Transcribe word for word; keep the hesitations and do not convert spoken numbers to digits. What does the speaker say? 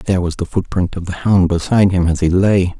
There was the footprint of the hound beside him as he lay.